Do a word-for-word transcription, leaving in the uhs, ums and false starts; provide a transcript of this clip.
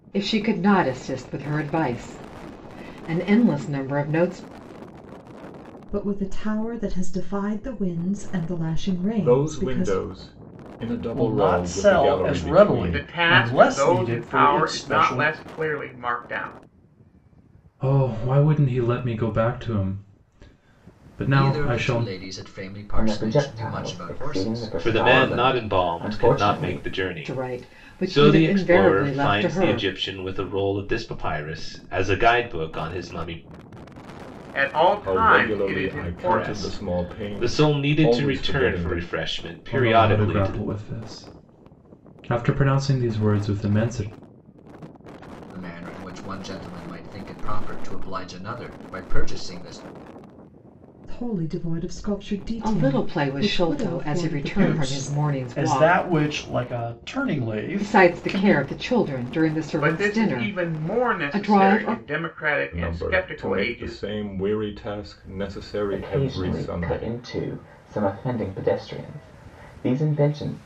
if she could not assist with her advice. An endless number of notes, but with a tower that has defied the winds and the lashing rain. Those windows in a double will row not sell as readily the task unless those in power is not less clearly marked down. Oh, why wouldn't he let me go back to him? But now Neither I shall. Ladies at Framley Parsonage knew much about horses. For the man not embalmed could not make the journey. Right. But so the explorer finds the Egyptian with a roll of this papyrus as a guidebook on his mummy. At all times, it is important. The, small pain, the soul needed to return for refreshment periodically. To grapple with this. After pronouncing these words with immense the manner in which one gentleman might think it proper to oblige another by purchasing this. Wholly devoid of sculptured detail. A little play with Sholto as he returned from his morning's walk. As that which, like a turning lathe, besides the care of the children during the servants' dinner, but this is even more necessary in democratic and skeptical ages. The same weary task necessary every Sunday. Cut into some offending pedestrians. These inventions